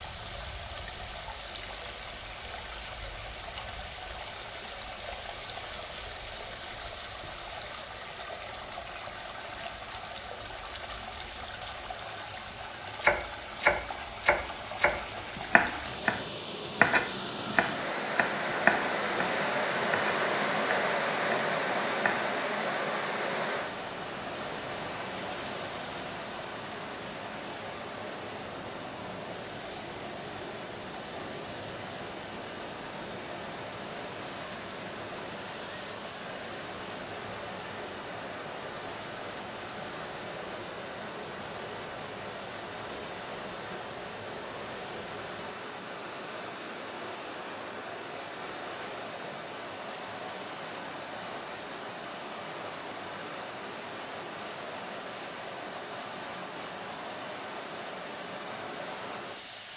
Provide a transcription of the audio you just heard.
(no speech)